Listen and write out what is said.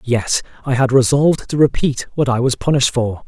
Yes, I had resolved to repeat what I was punished for.